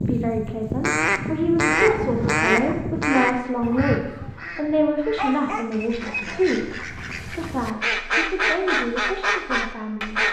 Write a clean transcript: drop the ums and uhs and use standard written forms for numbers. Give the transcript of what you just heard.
be very pleasant, for he was a short sort of fellow with nice long legs, and there were fish enough in the water for food. Besides, he could only be the fishing for the family.